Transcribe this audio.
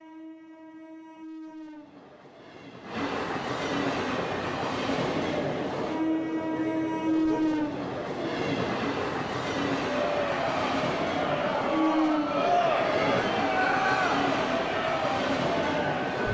(no speech)